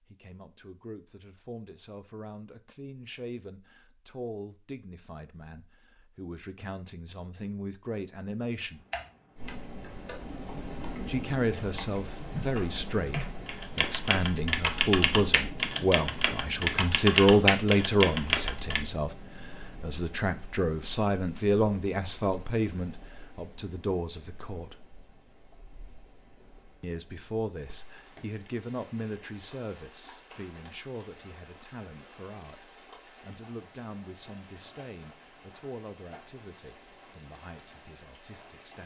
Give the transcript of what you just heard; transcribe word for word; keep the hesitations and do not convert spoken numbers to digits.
He came up to a group that had formed itself around a clean-shaven, tall, dignified man who was recounting something with great animation. She carried herself very straight, expanding her full bosom. "Well, I shall consider all that later on," he said to himself, as the trap drove silently along the asphalt pavement up to the doors of the court. Years before this, he had given up military service, feeling sure that he had a talent for art, and had looked down with some disdain at all other activity from the height of his artistic standards.